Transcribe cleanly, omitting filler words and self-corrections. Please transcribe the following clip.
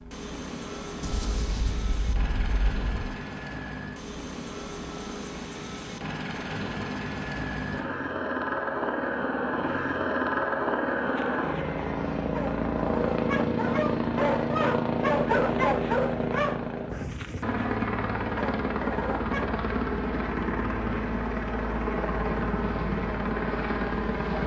(no speech)